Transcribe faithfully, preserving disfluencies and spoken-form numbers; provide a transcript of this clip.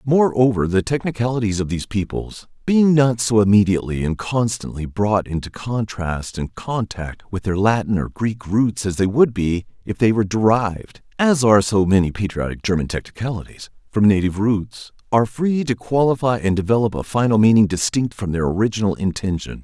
Moreover, the technicalities of these peoples, being not so immediately and constantly brought into contrast and contact with their Latin or Greek roots as they would be if they were derived, as are so many patriotic German technicalities, from native roots, are free to qualify and develop a final meaning distinct from their original intention.